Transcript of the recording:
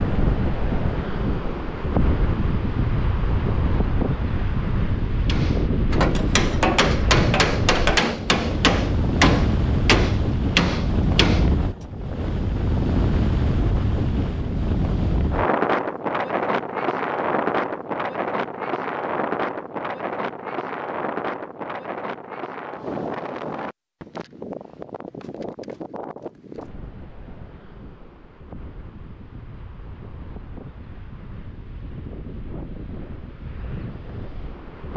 (no speech)